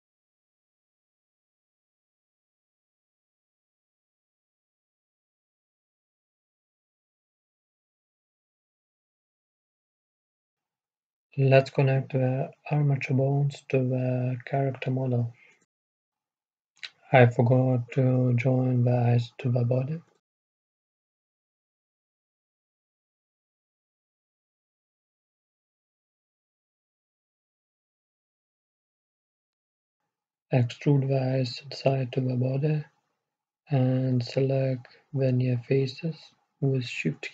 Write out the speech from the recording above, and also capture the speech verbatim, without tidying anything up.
Let's connect the armature bones to the character model. I forgot to join the eyes to the body. Extrude the eyes side to the body and select the near faces with Shift